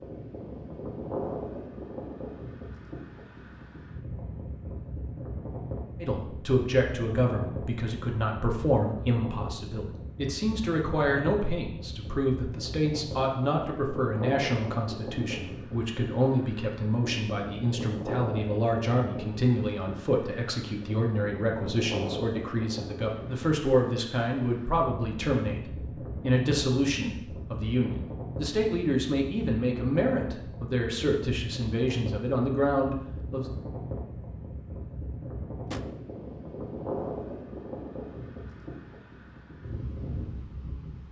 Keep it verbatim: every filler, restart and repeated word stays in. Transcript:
To object to a government because it could not perform impossibility. It seems to require no pains to prove that the states ought not to prefer a national constitution, which could only be kept in motion by the instrumentality of a large army continually on foot to execute the ordinary requisitions or decrees of the government. The first war of this kind would probably terminate in a dissolution of the Union. The state leaders may even make a merit of their surreptitious invasions of it on the ground of